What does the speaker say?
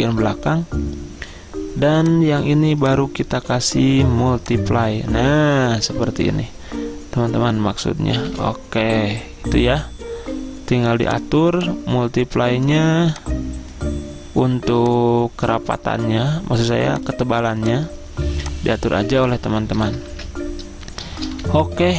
bagian belakang, dan yang ini baru kita kasih multiply. Nah, seperti ini teman-teman maksudnya. Oke, itu ya, tinggal diatur multiply-nya untuk kerapatannya, maksud saya ketebalannya, diatur aja oleh teman-teman. Oke,